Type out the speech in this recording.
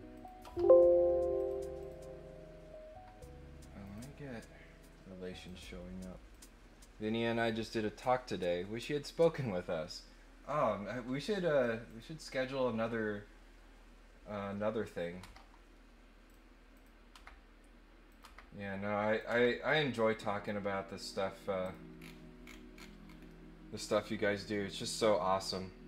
I get relations showing up. Vinny and I just did a talk today. Wish he had spoken with us. Oh, we should schedule another thing. Yeah, no, I enjoy talking about this stuff. The stuff you guys do. It's just so awesome.